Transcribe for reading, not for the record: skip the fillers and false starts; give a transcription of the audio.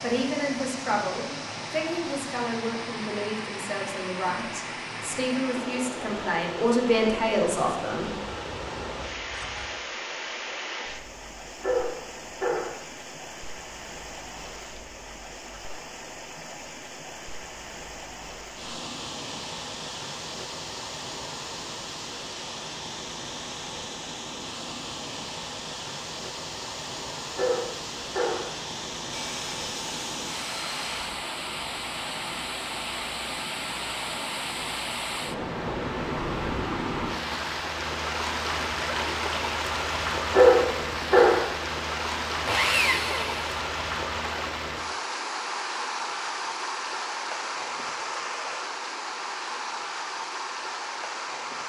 But even in his trouble, thinking his fellow workmen believed themselves in the right, Stephen refused to complain or to bend tales of them.